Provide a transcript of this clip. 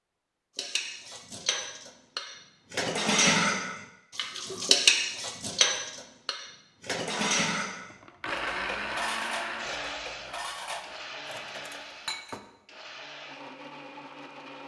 (no speech)